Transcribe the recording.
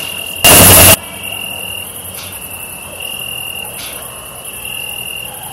(no speech)